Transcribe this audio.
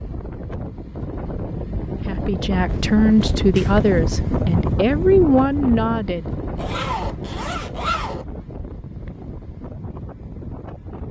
Happy Jack turned to the others, and every one nodded.